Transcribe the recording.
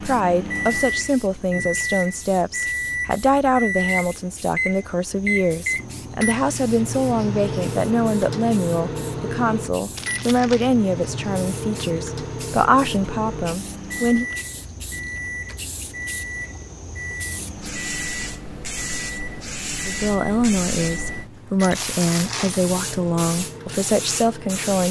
Pride, of such simple things as stone steps, had died out of the Hamilton stock in the course of years, and the house had been so long vacant that no one but Lemuel, the consul, remembered any of its charming features. But Ossian Popham, when he "The girl Eleanor is," remarked Anne as they walked along, for such self-controlling